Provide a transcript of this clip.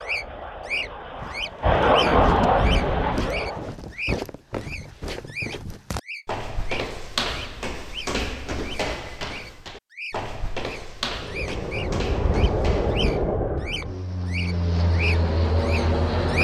(no speech)